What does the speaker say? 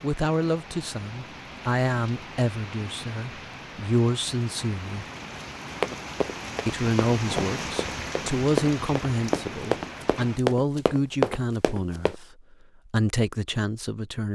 With our love to Sam, I am ever, dear sir, yours sincerely. Peter in all his works, to us incomprehensible, and do all the good you can upon earth, and take the chance of eternity.